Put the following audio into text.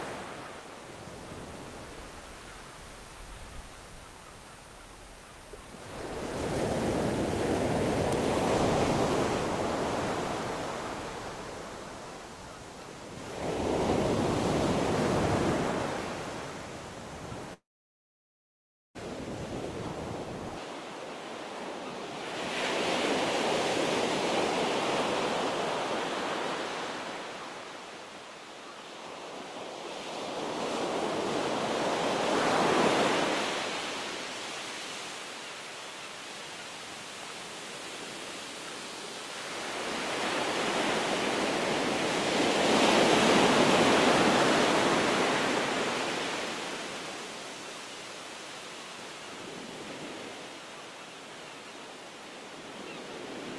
(no speech)